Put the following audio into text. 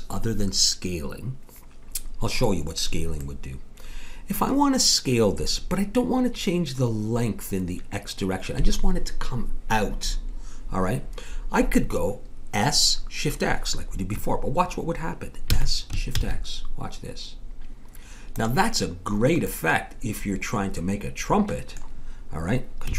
other than scaling. I'll show you what scaling would do. If I want to scale this, but I don't want to change the length in the X direction, I just want it to come out, all right? I could go S, Shift X, like we did before, but watch what would happen. S, Shift X, watch this. Now that's a great effect if you're trying to make a trumpet, all right?